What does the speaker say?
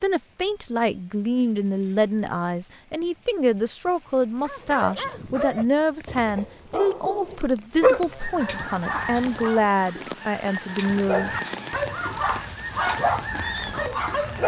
Then a faint light gleamed in the leaden eyes, and he fingered the straw-colored moustache with that nervous hand till he almost put a visible point upon it. "I am glad," I answered demurely.